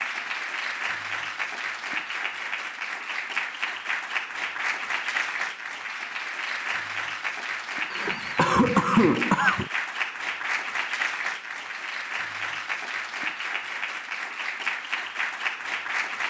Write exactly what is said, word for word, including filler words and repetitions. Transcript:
(no speech)